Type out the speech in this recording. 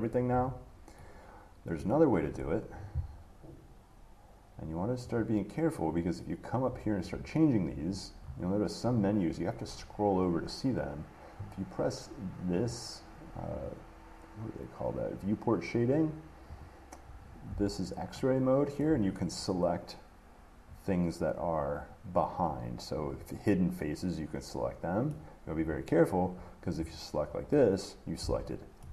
everything now. There's another way to do it, and you want to start being careful, because if you come up here and start changing these, you'll notice some menus you have to scroll over to see them. If you press this, what do they call that, viewport shading, this is X-ray mode here, and you can select things that are behind. So if hidden faces, you can select them. You'll be very careful, because if you select like this, you selected